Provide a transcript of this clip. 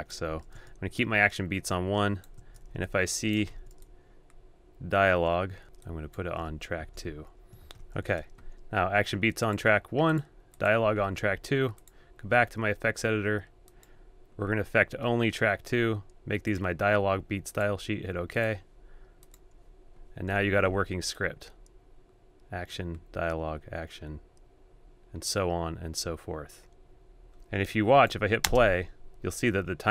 So I'm going to keep my action beats on 1, and if I see dialogue, I'm going to put it on track 2. Okay, now action beats on track 1, dialogue on track 2. Go back to my effects editor. We're going to affect only track 2, make these my dialogue beat style sheet, hit OK. And now you got a working script. Action, dialogue, action, and so on and so forth. And if you watch, if I hit play, you'll see that the time